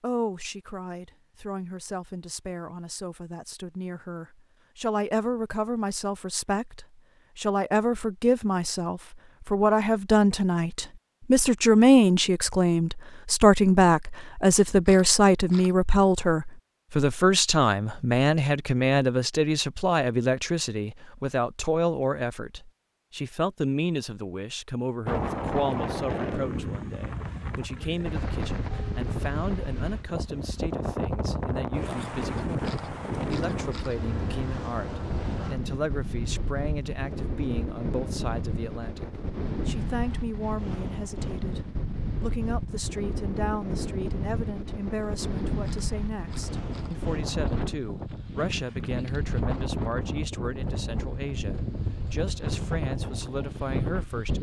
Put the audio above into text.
"Oh," she cried, throwing herself in despair on a sofa that stood near her, "shall I ever recover my self-respect? Shall I ever forgive myself for what I have done tonight?" "Mr. Germain!" she exclaimed, starting back as if the bare sight of me repelled her. For the first time, man had command of a steady supply of electricity without toil or effort. She felt the meanness of the wish come over her with a qualm of self-reproach one day, when she came into the kitchen and found an unaccustomed state of things in that usually busy corner. Electroplating became an art, and telegraphy sprang into active being on both sides of the Atlantic. She thanked me warmly and hesitated, looking up the street and down the street in evident embarrassment what to say next. In 1947, too, Russia began her tremendous march eastward into Central Asia, just as France was solidifying her first